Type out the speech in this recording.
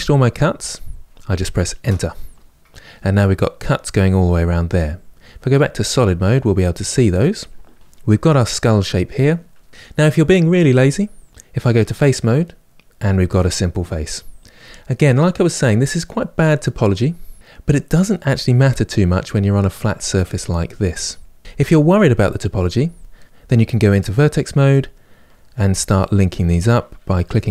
all my cuts, I just press enter. And now we've got cuts going all the way around there. If I go back to solid mode, we'll be able to see those. We've got our skull shape here. Now if you're being really lazy, if I go to face mode, and we've got a simple face. Again, like I was saying, this is quite bad topology, but it doesn't actually matter too much when you're on a flat surface like this. If you're worried about the topology, then you can go into vertex mode and start linking these up by clicking